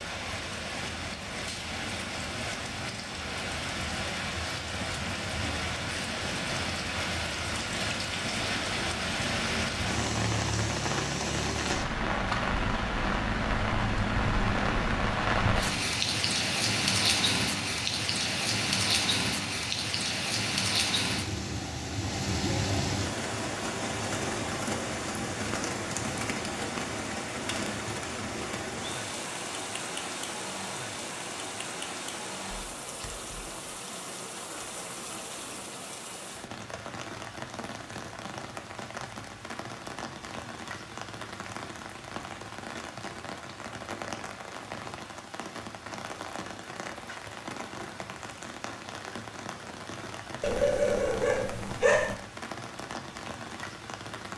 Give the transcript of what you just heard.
(no speech)